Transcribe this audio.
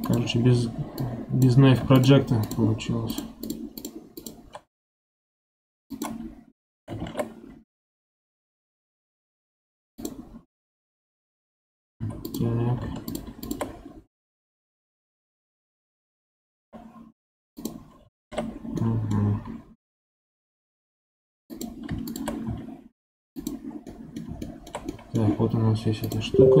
Короче, без knife проекта получилось. Так. Угу. Так, вот у нас есть эта штука.